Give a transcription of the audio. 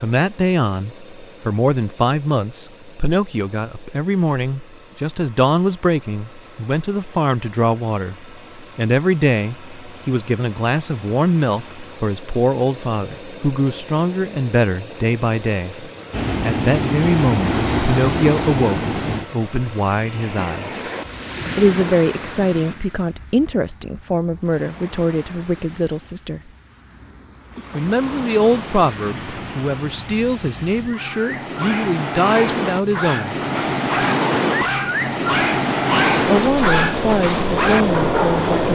From that day on, for more than 5 months, Pinocchio got up every morning, just as dawn was breaking, and went to the farm to draw water. And every day he was given a glass of warm milk for his poor old father, who grew stronger and better day by day. At that very moment, Pinocchio awoke and opened wide his eyes. "It is a very exciting, piquant, interesting form of murder," retorted her wicked little sister. "Remember the old proverb, whoever steals his neighbor's shirt usually dies without his own." Or wandering far into the gloaming of her black